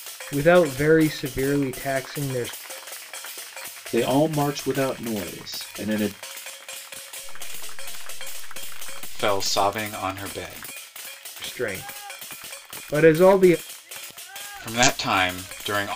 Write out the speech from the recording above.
without very severely taxing their... They all marched without noise, and in a... fell sobbing on her bed. Strength. But as all the... From that time, during